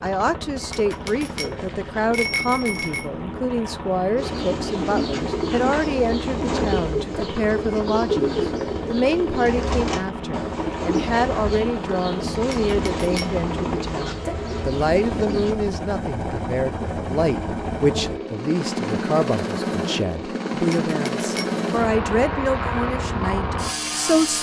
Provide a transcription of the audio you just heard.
I ought to state briefly that the crowd of common people, including squires, cooks, and butlers, had already entered the town to prepare for the lodgings. The main party came after, and had already drawn so near that they had entered the town. The light of the moon is nothing compared with the light which the least of the carbuncles could shed. For I dread no Cornish night so